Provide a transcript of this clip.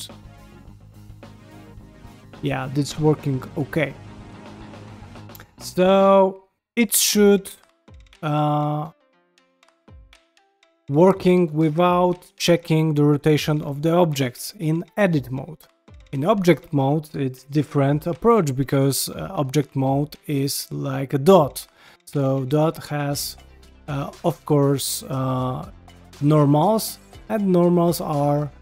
Yeah, it's working okay. So it should working without checking the rotation of the objects in edit mode. In object mode it's different approach, because object mode is like a dot. So dot has of course normals, and normals are